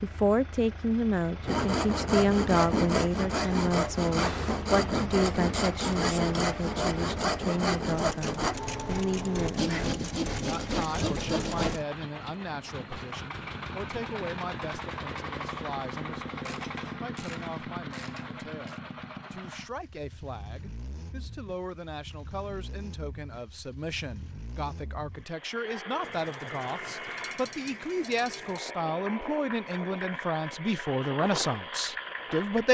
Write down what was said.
Before taking him out, you can teach the young dog when 8 or 10 months old what to do by catching the animal that you wish to train your dog on, and leaving it alone. Not cock or shake my head in an unnatural position, or take away my best defense against flies and mosquitoes by cutting off my mane or tail. To strike a flag is to lower the national colors in token of submission. Gothic architecture is not that of the Goths, but the ecclesiastical style employed in England and France before the Renaissance. But